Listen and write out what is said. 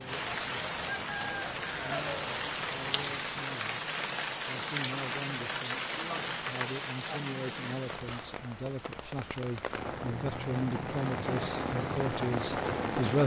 The insinuating eloquence and delicate flattery of veteran diplomatists and courtiers is